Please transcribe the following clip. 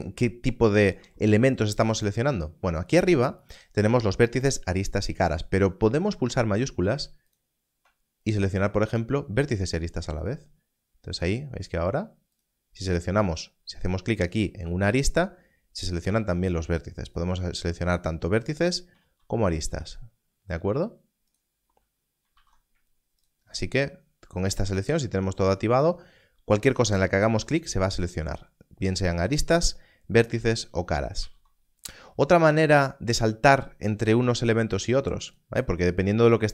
¿qué tipo de elementos estamos seleccionando? Bueno, aquí arriba tenemos los vértices, aristas y caras, pero podemos pulsar mayúsculas y seleccionar, por ejemplo, vértices y aristas a la vez. Entonces ahí, veis que ahora, si hacemos clic aquí en una arista, se seleccionan también los vértices. Podemos seleccionar tanto vértices como aristas, ¿de acuerdo? Así que con esta selección, si tenemos todo activado, cualquier cosa en la que hagamos clic se va a seleccionar, bien sean aristas, vértices o caras. Otra manera de saltar entre unos elementos y otros, ¿vale? Porque dependiendo de lo que